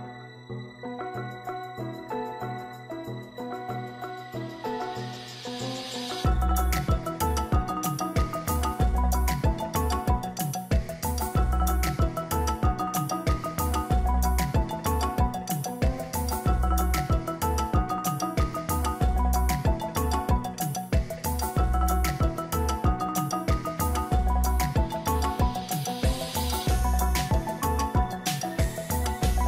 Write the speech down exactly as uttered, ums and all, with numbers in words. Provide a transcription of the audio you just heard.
(no speech)